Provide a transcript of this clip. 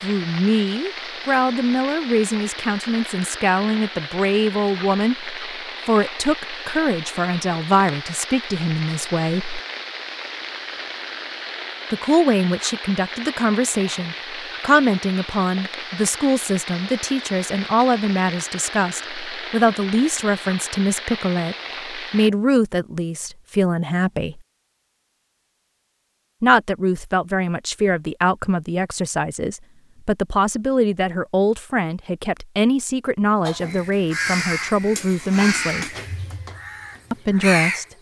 "Through me?" growled the miller, raising his countenance and scowling at the brave old woman, for it took courage for Aunt Elvira to speak to him in this way. The cool way in which she conducted the conversation, commenting upon the school system, the teachers, and all other matters discussed, without the least reference to Miss Picolet, made Ruth, at least, feel unhappy. Not that Ruth felt very much fear of the outcome of the exercises, but the possibility that her old friend had kept any secret knowledge of the raid from her troubled Ruth immensely. Up and dressed,